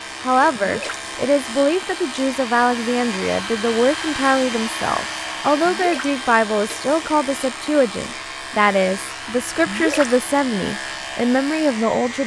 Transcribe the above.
However, it is believed that the Jews of Alexandria did the work entirely themselves, although their Greek Bible is still called the Septuagint, that is, the Scriptures of the 70, in memory of the Old Tradition.